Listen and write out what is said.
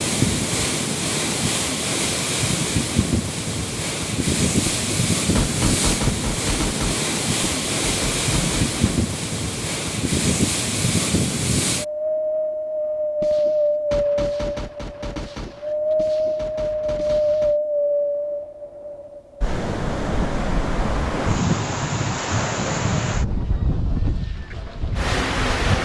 (no speech)